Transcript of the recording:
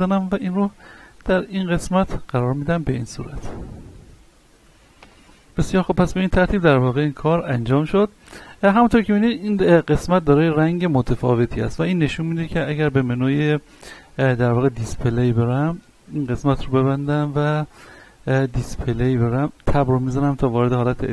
و این رو در این قسمت قرار میدم به این صورت. بسیار خب، پس به این ترتیب در واقع این کار انجام شد. همونطور که می‌بینید این قسمت دارای رنگ متفاوتی است و این نشون میده که اگر به منوی در واقع دیسپلی برم، این قسمت رو ببندم و دیسپلی برم، تب رو میزنم تا وارد حالت